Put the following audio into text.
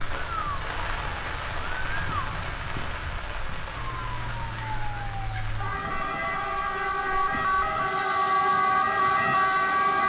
(no speech)